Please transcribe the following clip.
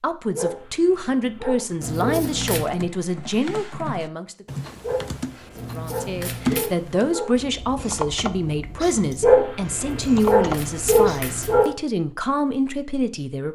Upwards of 200 persons lined the shore, and it was a general cry amongst the Grantaire that those British officers should be made prisoners and sent to New Orleans as spies. Waited in calm intrepidity their